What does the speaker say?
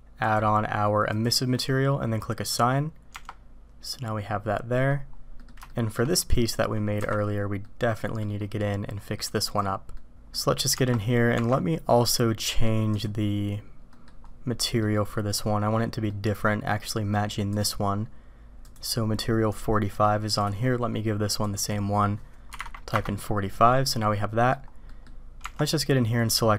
add on our emissive material, and then click assign. So now we have that there. And for this piece that we made earlier, we definitely need to get in and fix this one up. So let's just get in here, and let me also change the material for this one. I want it to be different, actually matching this one. So material 45 is on here. Let me give this one the same one. Type in 45, so now we have that. Let's just get in here and select